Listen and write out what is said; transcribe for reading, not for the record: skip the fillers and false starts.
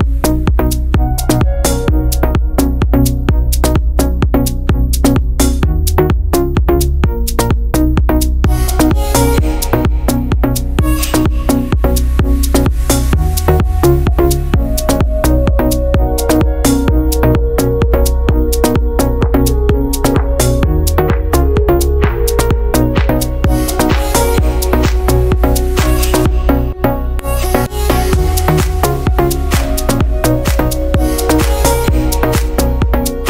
(no speech)